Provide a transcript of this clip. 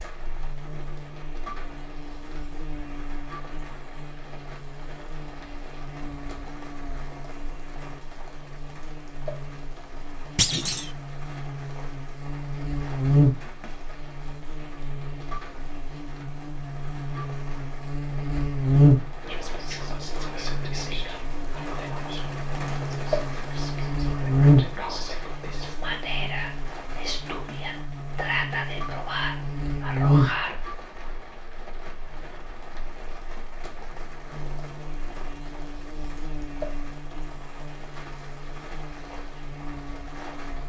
Madera, estudia, trata de probar, arrojar.